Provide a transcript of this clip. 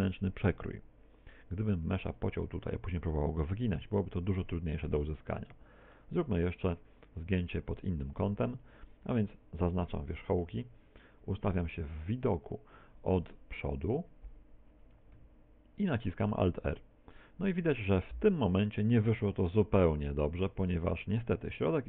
ręczny przekrój. Gdybym mesza pociął tutaj, a później próbował go wyginać, byłoby to dużo trudniejsze do uzyskania. Zróbmy jeszcze zgięcie pod innym kątem, a więc zaznaczam wierzchołki, ustawiam się w widoku od przodu i naciskam Alt-R. No i widać, że w tym momencie nie wyszło to zupełnie dobrze, ponieważ niestety środek